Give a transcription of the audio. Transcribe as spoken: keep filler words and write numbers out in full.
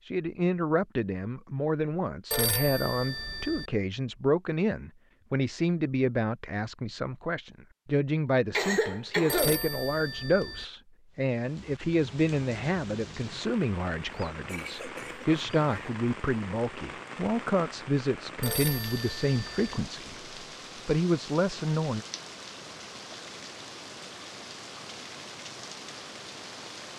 She had interrupted him more than once and had on two occasions broken in when he seemed to be about to ask me some question. Judging by the symptoms, he has taken a large dose, and if he has been in the habit of consuming large quantities, his stock would be pretty bulky. Walcott's visits continued with the same frequency, but he was less annoying.